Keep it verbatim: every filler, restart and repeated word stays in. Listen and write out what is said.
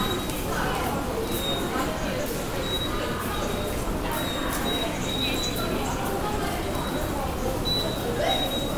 (no speech)